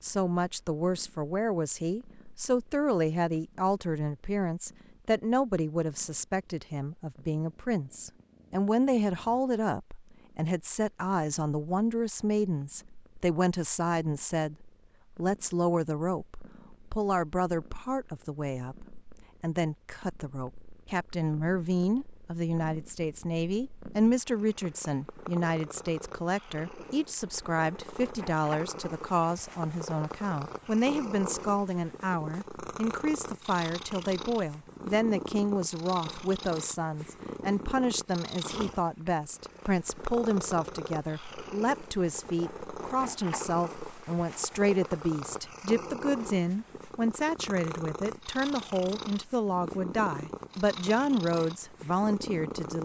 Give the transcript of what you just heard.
So much the worse for wear was he, so thoroughly had he altered in appearance, that nobody would have suspected him of being a prince. And when they had hauled it up, and had set eyes on the wondrous maidens, they went aside and said, "Let's lower the rope, pull our brother part of the way up, and then cut the rope." Captain Mervine of the United States Navy and Mr. Richardson, United States Collector, each subscribed $50 to the cause on his own account. When they have been scalding an hour, increase the fire till they boil. Then the king was wroth with those sons, and punished them as he thought best. Prince pulled himself together, leapt to his feet, crossed himself, and went straight at the beast. Dip the goods in. When saturated with it, turn the whole into the logwood dye. But John Rhodes volunteered to